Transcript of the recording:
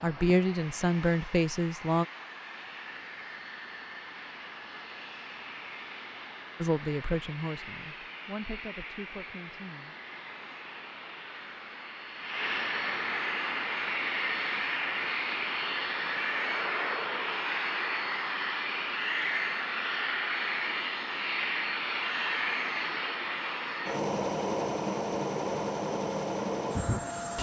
our bearded and sunburned faces, long muzzled the approaching horsemen. One picked up a 2-quart canteen.